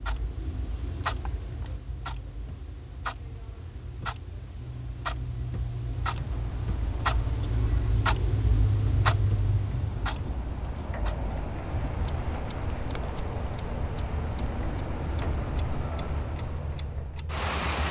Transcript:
(no speech)